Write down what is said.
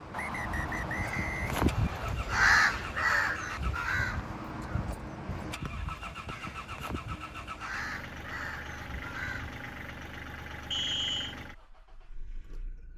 (no speech)